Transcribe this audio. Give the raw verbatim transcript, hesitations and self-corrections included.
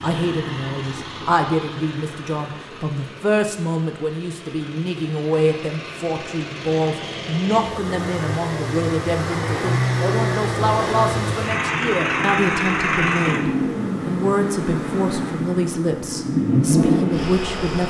I hated the noise. I did indeed, Mister John. From the first moment when he used to be nigging away at them four-tree balls, knocking them in among the rhododendrons, there weren't no flower blossoms for next year. Now the attempt had been made, and words had been forced from Lily's lips, speaking of which would never